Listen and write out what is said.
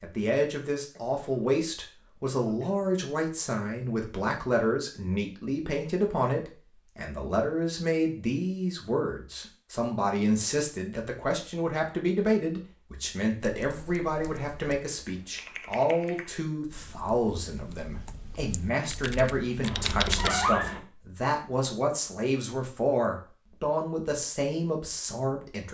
At the edge of this awful waste was a large white sign with black letters neatly painted upon it, and the letters made these words. Somebody insisted that the question would have to be debated, which meant that everybody would have to make a speech, all 2,000 of them. A master never even touched the stuff. That was what slaves were for. Went on with the same absorbed interest.